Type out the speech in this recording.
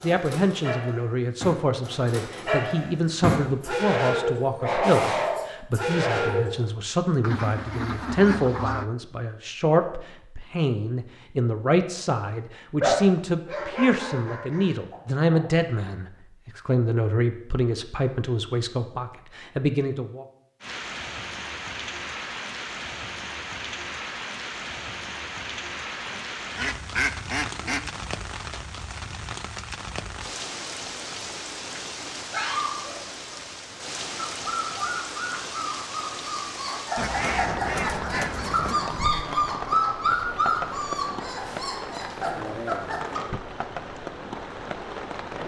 The apprehensions of the notary had so far subsided that he even suffered the poor horse to walk uphill. But these apprehensions were suddenly revived again with tenfold violence by a sharp pain in the right side, which seemed to pierce him like a needle. "Then I am a dead man," exclaimed the notary, putting his pipe into his waistcoat pocket and beginning to walk.